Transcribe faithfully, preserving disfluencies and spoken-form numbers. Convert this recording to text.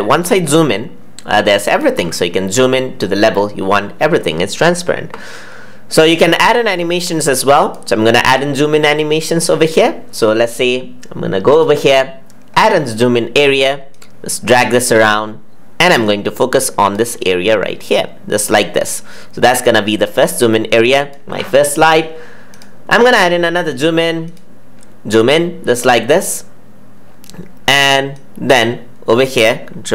Once I zoom in, uh, there's everything. So you can zoom in to the level you want everything. It's transparent. So you can add in animations as well. So I'm going to add in zoom in animations over here. So let's say I'm going to go over here, add in zoom in area. Let's drag this around. And I'm going to focus on this area right here, just like this. So that's going to be the first zoom in area, my first slide. I'm going to add in another zoom in, zoom in, just like this. And then over here, control